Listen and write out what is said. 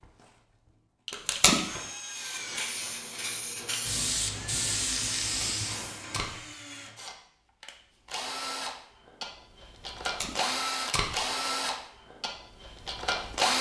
(no speech)